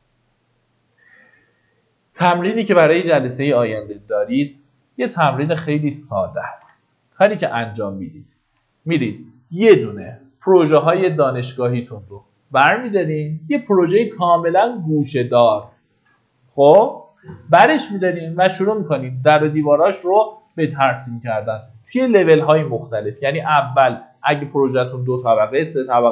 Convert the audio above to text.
تمرینی که برای جلسه آینده دارید یه تمرین خیلی ساده است. کاری که انجام میدید یه دونه پروژه های دانشگاهیتون رو برمی‌دارین، یه پروژه کاملا گوشه دار خب برش می‌دارین و شروع می‌کنین در و دیواراش رو به ترسیم کردن توی لول های مختلف. یعنی اول اگه پروژهتون 2 طبقه 3 طبقه